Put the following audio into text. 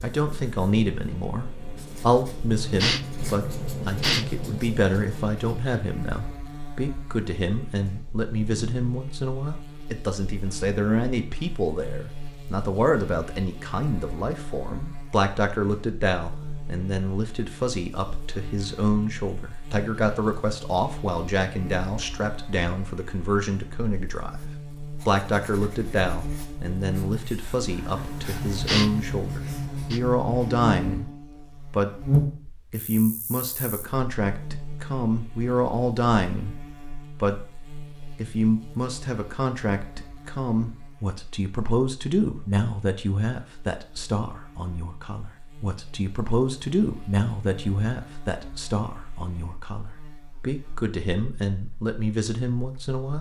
I don't think I'll need him anymore. I'll miss him, but I think it would be better if I don't have him now. Be good to him and let me visit him once in a while. It doesn't even say there are any people there. Not a word about any kind of life form. Black Doctor looked at Dal and then lifted Fuzzy up to his own shoulder. Tiger got the request off while Jack and Dal strapped down for the conversion to Koenig Drive. Black Doctor looked at Dal and then lifted Fuzzy up to his own shoulder. We are all dying, but if you must have a contract to come, we are all dying. But if you must have a contract to come, what do you propose to do now that you have that star on your collar? What do you propose to do now that you have that star on your collar? Be good to him and let me visit him once in a while.